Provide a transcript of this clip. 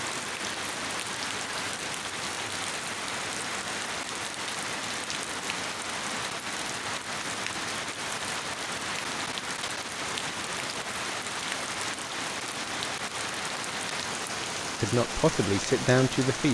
Could not possibly sit down to the feast.